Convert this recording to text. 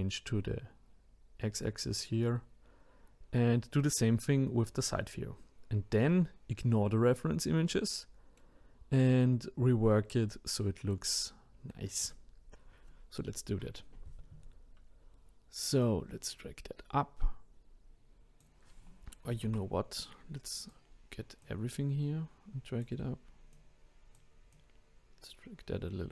change to the x-axis here, and do the same thing with the side view. And then ignore the reference images and rework it so it looks nice. So let's do that. So let's drag that up. Or you know what? Let's get everything here and drag it up. Let's drag that a little